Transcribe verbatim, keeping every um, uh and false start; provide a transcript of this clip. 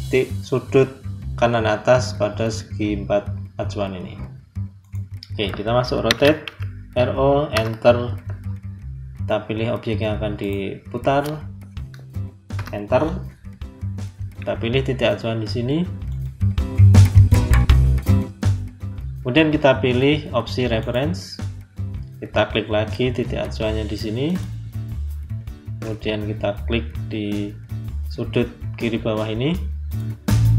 titik sudut kanan atas pada segi empat acuan ini. Oke, kita masuk rotate, R O, enter, kita pilih objek yang akan diputar, enter, kita pilih titik acuan di sini. Kemudian kita pilih opsi reference, kita klik lagi titik acuannya di sini. Kemudian kita klik di sudut kiri bawah ini.